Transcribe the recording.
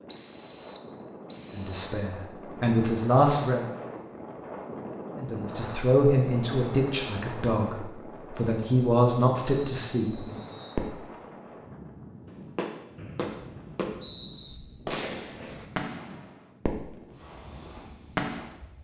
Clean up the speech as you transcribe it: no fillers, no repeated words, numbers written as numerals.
in despair, and with his last breath was to throw him into a ditch like a dog, for that he was not fit to sleep.